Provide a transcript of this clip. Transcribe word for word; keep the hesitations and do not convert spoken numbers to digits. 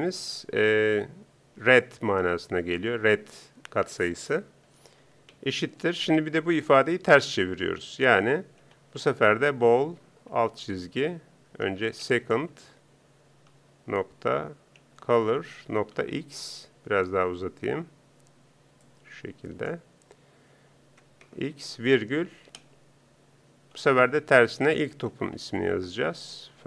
e, red manasına geliyor. Red katsayısı eşittir. Şimdi bir de bu ifadeyi ters çeviriyoruz. Yani bu sefer de bol alt çizgi önce second nokta color nokta x, biraz daha uzatayım şu şekilde, x virgül, bu sefer de tersine ilk topun ismini yazacağız.